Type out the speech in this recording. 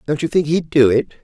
Don't you think he'd do it?